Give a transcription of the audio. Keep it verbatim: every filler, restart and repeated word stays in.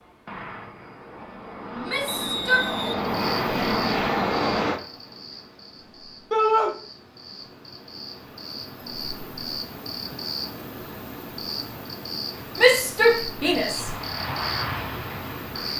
Mister Penis.